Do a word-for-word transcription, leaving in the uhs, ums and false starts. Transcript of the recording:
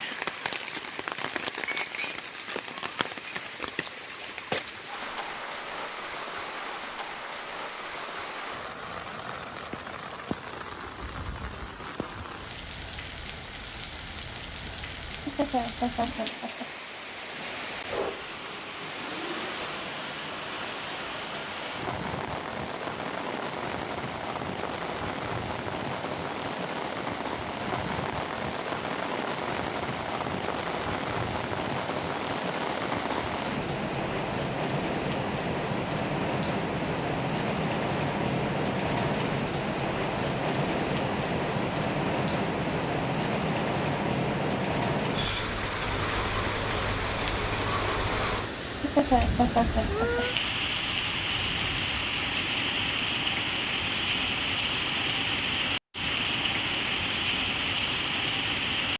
(no speech)